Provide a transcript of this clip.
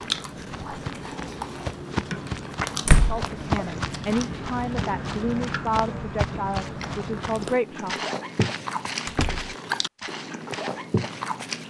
Assault the cannon any time that gloomy cloud of projectiles, which is called grape shot,